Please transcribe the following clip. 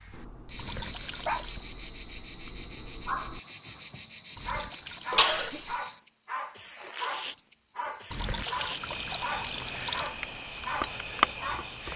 (no speech)